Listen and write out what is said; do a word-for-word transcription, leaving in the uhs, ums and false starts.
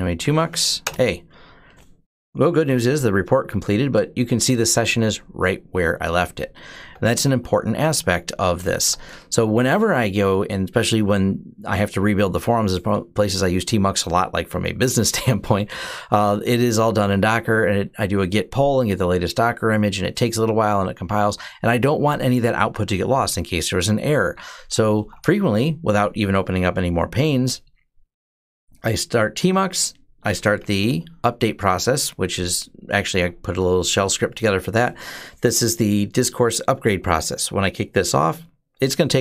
I made two mucks. Hey, well, good news is the report completed, but you can see the session is right where I left it. And that's an important aspect of this. So whenever I go, and especially when I have to rebuild the forums, places I use tmux a lot, like from a business standpoint, uh, it is all done in Docker, and it, I do a git pull and get the latest Docker image, and it takes a little while and it compiles. And I don't want any of that output to get lost in case there is an error. So frequently, without even opening up any more panes, I start tmux. I start the update process, which is actually, I put a little shell script together for that. This is the discourse upgrade process. When I kick this off, it's going to take